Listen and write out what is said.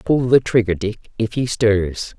Pull the trigger, Dick, if he stirs.